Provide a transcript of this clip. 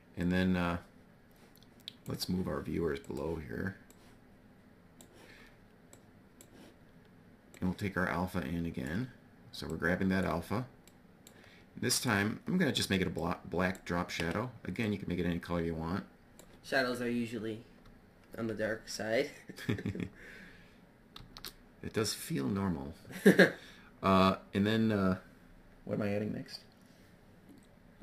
And then let's move our viewers below here. And we'll take our alpha in again. So we're grabbing that alpha. This time, I'm going to just make it a black drop shadow. Again, you can make it any color you want. Shadows are usually on the dark side. It does feel normal. And then, what am I adding next?